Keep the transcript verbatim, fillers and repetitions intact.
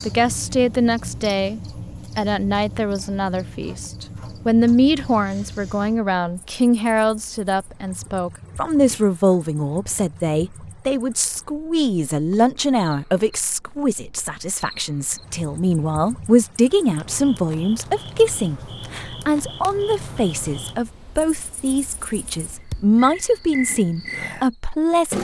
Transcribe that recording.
The guests stayed the next day, and at night there was another feast. When the mead horns were going around, King Harold stood up and spoke. From this revolving orb, said they, they would squeeze a luncheon hour of exquisite satisfactions. Till, meanwhile, was digging out some volumes of kissing. And on the faces of both these creatures might have been seen a pleasant